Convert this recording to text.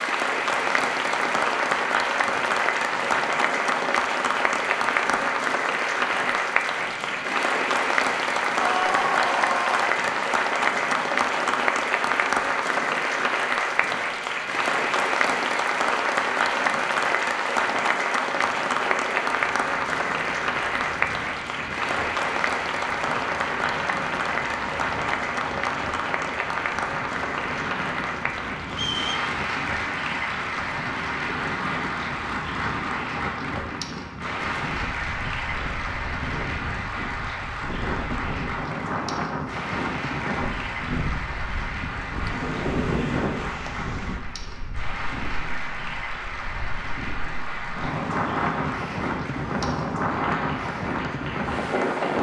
(no speech)